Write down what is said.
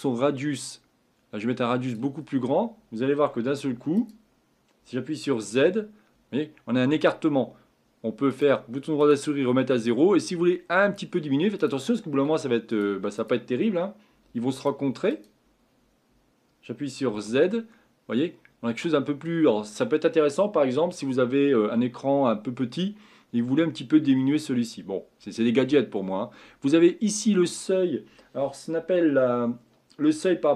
son radius, là, je vais mettre un radius beaucoup plus grand, vous allez voir que d'un seul coup, si j'appuie sur Z, on a un écartement. On peut faire bouton droit de la souris, remettre à 0. Et si vous voulez un petit peu diminuer, faites attention parce que pour le moment ça va pas être terrible. Hein. Ils vont se rencontrer. J'appuie sur Z. Vous voyez, on a quelque chose un peu plus... Alors, ça peut être intéressant par exemple si vous avez un écran un peu petit et vous voulez un petit peu diminuer celui-ci. Bon, c'est des gadgets pour moi. Hein. Vous avez ici le seuil. Alors, ça s'appelle le seuil par